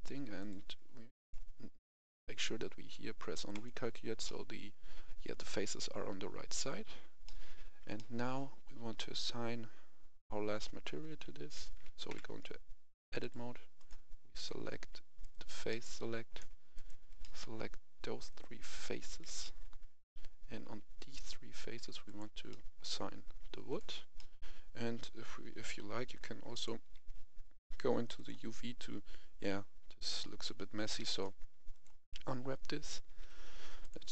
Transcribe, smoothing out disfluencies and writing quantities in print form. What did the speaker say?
thing, and we make sure that we here press on recalculate so the faces are on the right side. And now we want to assign our last material to this, so we go into edit mode, we select the face select those 3 faces, and on these 3 faces we want to assign the wood. And if you like, you can also go into the UV to, this looks a bit messy, so unwrap this.